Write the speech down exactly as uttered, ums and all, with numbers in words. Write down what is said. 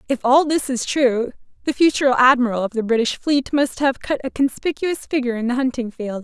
If all this is true, the future admiral of the British fleet must have cut a conspicuous figure in the hunting field.